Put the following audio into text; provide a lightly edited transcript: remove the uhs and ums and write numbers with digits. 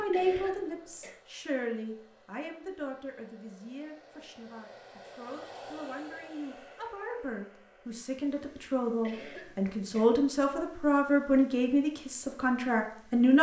They had lips. Surely, I am the daughter of the Vizier Feshnavat, betrothed to a wandering youth, a barber, who sickened at the betrothal, and consoled himself with a proverb when he gave me the kiss of contract, and knew not